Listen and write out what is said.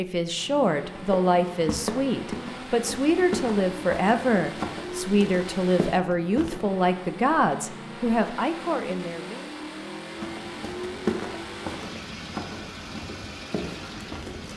Life is short, though life is sweet, but sweeter to live forever, sweeter to live ever youthful like the gods who have ichor in their veins.